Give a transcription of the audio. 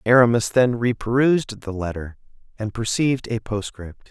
Aramis then reperused the letter and perceived a postscript.